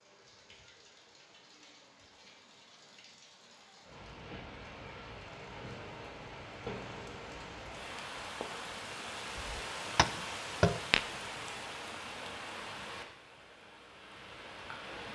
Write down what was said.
(no speech)